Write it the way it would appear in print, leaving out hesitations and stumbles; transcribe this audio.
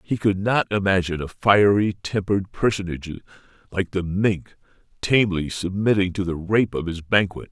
He could not imagine a fiery-tempered personage like the mink tamely submitting to the rape of his banquet.